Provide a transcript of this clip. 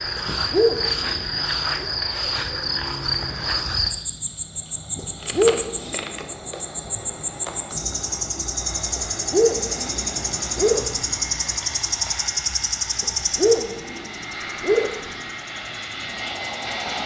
(no speech)